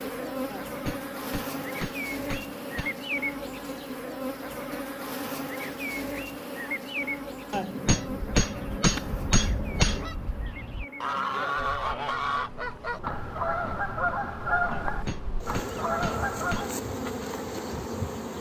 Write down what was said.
(no speech)